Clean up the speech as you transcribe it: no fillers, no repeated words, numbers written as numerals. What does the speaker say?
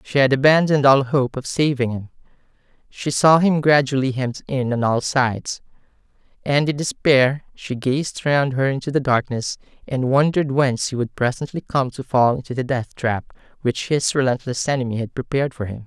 She had abandoned all hope of saving him. She saw him gradually hemmed in on all sides, and in despair she gazed round her into the darkness and wondered whence he would presently come to fall into the death trap which his relentless enemy had prepared for him.